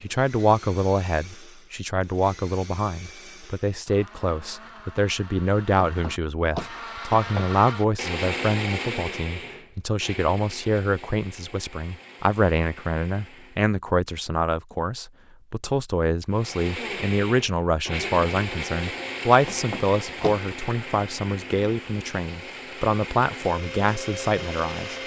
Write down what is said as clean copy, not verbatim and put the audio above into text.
He tried to walk a little ahead. She tried to walk a little behind. But they stayed close, that there should be no doubt whom she was with, talking in loud voices of their friends on the football team, until she could almost hear her acquaintances whispering, "I've read Anna Karenina, and the Kreutzer Sonata, of course, but Tolstoy is mostly in the original Russian as far as I'm concerned." Blithesome Phyllis bore her 25 summers gaily from the train, but on the platform a ghastly sight met her eyes.